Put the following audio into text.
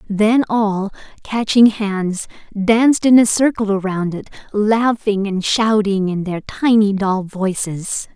Then all, catching hands, danced in a circle around it, laughing and shouting in their tiny doll voices.